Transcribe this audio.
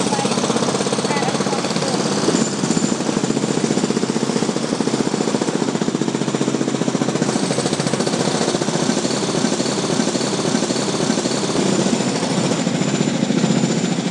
(no speech)